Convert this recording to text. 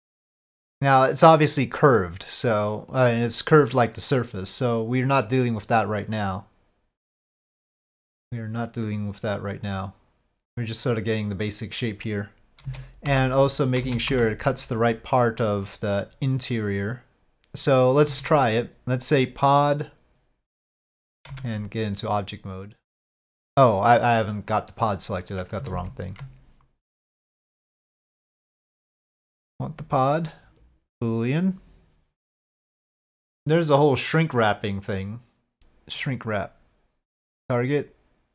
Now, it's obviously curved, so it's curved like the surface, so we're not dealing with that right now. We're not dealing with that right now. We're just sort of getting the basic shape here. And also making sure it cuts the right part of the interior. So let's try it. Let's say pod and get into object mode. Oh, I haven't got the pod selected. I've got the wrong thing. Want the pod. Boolean. There's a whole shrink wrapping thing. Shrink wrap. Target.